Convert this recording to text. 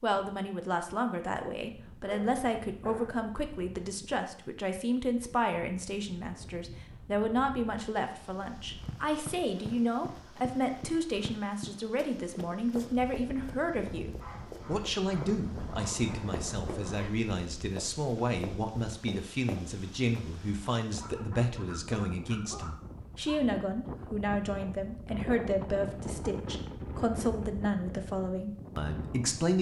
Well, the money would last longer that way, but unless I could overcome quickly the distrust which I seemed to inspire in station masters, there would not be much left for lunch. I say, do you know, I've met 2 station masters already this morning who've never even heard of you. What shall I do? I said to myself as I realised in a small way what must be the feelings of a general who finds that the battle is going against him. Shiunagon, who now joined them and heard their birth to stitch, consoled the nun with the following. I'm explaining